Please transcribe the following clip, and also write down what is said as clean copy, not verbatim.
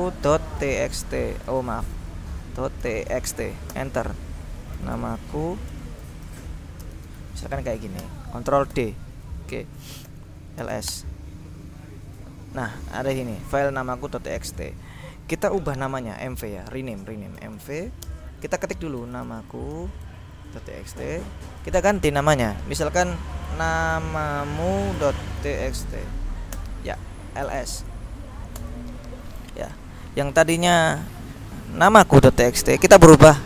.txt. Oh maaf, .txt. Enter. Namaku misalkan kayak gini. Ctrl D. Oke. ls. Nah, ada ini file namaku .txt. Kita ubah namanya mv ya, rename mv. Kita ketik dulu namaku .txt. Kita ganti namanya. Misalkan namamu.txt. Ya, ls. Ya, yang tadinya namaku.txt kita berubah